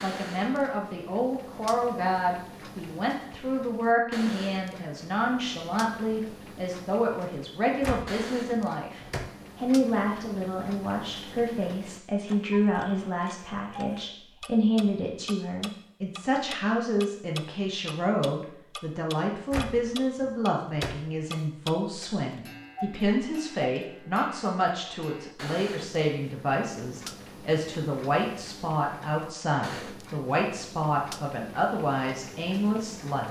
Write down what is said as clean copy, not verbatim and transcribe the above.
Like a member of the old choral guard, he went through the work in hand as nonchalantly as though it were his regular business in life. Henry laughed a little and watched her face as he drew out his last package and handed it to her. In such houses in Acacia Road, the delightful business of lovemaking is in full swing. He pins his faith not so much to its labor-saving devices as to the white spot outside, the white spot of an otherwise aimless life.